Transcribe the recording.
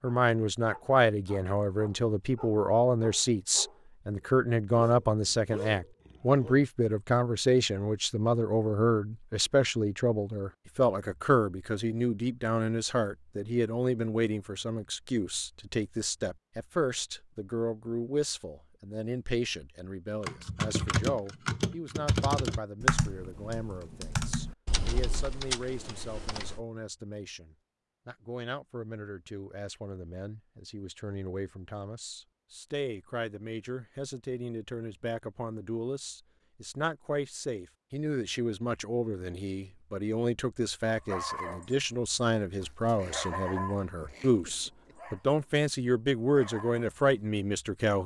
Her mind was not quiet again, however, until the people were all in their seats, and the curtain had gone up on the second act. One brief bit of conversation, which the mother overheard, especially troubled her. He felt like a cur because he knew deep down in his heart that he had only been waiting for some excuse to take this step. At first, the girl grew wistful, and then impatient and rebellious. As for Joe, he was not bothered by the mystery or the glamour of things. He had suddenly raised himself in his own estimation. "Not going out for a minute or two?" asked one of the men, as he was turning away from Thomas. "Stay," cried the major, hesitating to turn his back upon the duelists. "It's not quite safe." He knew that she was much older than he, but he only took this fact as an additional sign of his prowess in having won her. "Goose. But don't fancy your big words are going to frighten me, Mr. Calhoun.